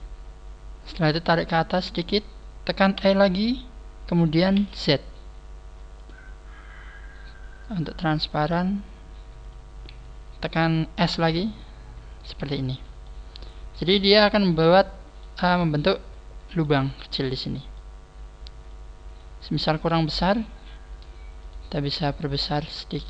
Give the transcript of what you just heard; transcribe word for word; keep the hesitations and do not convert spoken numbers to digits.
Setelah itu tarik ke atas sedikit, tekan E lagi, kemudian Z. Untuk transparan, tekan S lagi, seperti ini. Jadi dia akan membuat uh, membentuk lubang kecil di sini. Semisal kurang besar, kita bisa perbesar sedikit.